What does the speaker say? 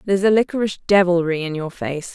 There's a licorice devilry in your face.